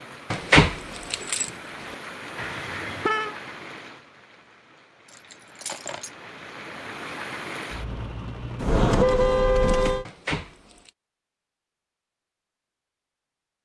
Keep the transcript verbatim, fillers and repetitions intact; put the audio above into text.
(no speech)